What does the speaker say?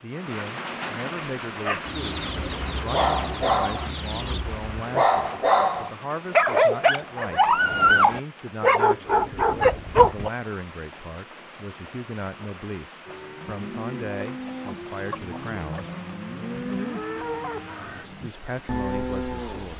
The Indians, never niggardly of food, brought their supplies as long as their own lasted, but the harvest was not yet ripe, their means did not match theirs. The latter, in great part, was the Huguenot noblesse, from Condé, who aspired to the crown, whose patrimony was his sword.